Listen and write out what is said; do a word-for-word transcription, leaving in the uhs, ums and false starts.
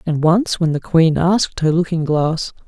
And once, when the Queen asked her looking-glass,